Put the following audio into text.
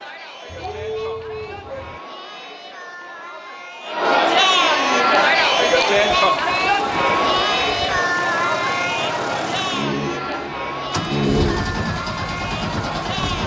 (no speech)